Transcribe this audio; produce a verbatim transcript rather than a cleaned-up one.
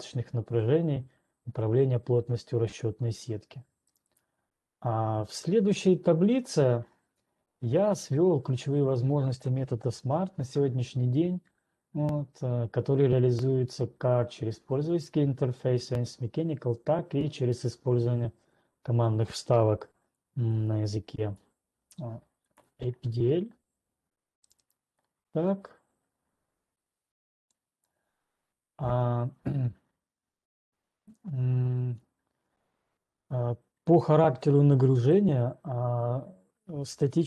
избыточных напряжений управления плотностью расчетной сетки. А в следующей таблице я свел ключевые возможности метода SMART на сегодняшний день, вот, который реализуется как через пользовательский интерфейс Sense Mechanical, так и через использование командных вставок на языке эй пи ди эл. Так. А, по характеру нагружения а, статически